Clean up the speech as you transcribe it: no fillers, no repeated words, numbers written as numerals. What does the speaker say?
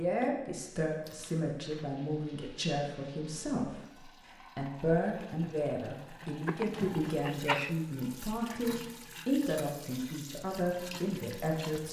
Pierre disturbed the symmetry by moving a chair for himself, and Bern and Vera immediately began their evening party, interrupting each other in their efforts